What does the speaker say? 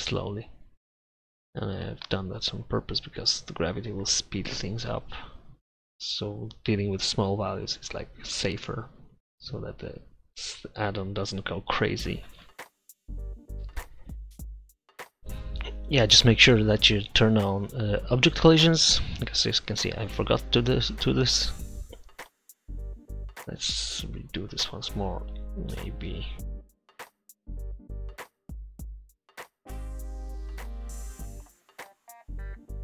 slowly, and I've done that on purpose because the gravity will speed things up. So dealing with small values is like safer, so that the add-on doesn't go crazy. Yeah, just make sure that you turn on object collisions, because as you can see I forgot to do this. Let's redo this once more, maybe.